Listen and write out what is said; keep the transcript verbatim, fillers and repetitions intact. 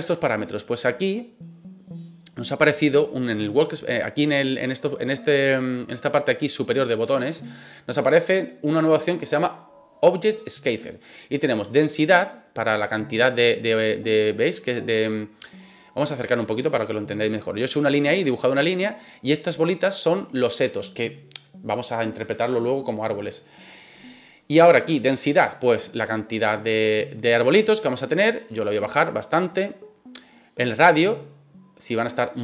estos parámetros? Pues aquí nos ha aparecido un, en el work, eh, aquí en, el, en, esto, en, este, en esta parte aquí superior de botones, nos aparece una nueva opción que se llama Object Scaler. Y tenemos densidad para la cantidad de, de, de ¿veis? Que de, vamos a acercar un poquito para que lo entendáis mejor. Yo he hecho una línea ahí, he dibujado una línea, y estas bolitas son los setos, que vamos a interpretarlo luego como árboles. Y ahora aquí, densidad, pues la cantidad de, de arbolitos que vamos a tener, yo lo voy a bajar bastante. El radio, si van a estar